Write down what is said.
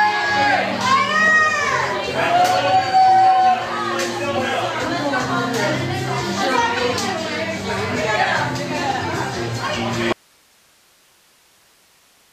(no speech)